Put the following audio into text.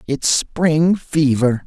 It's spring fever.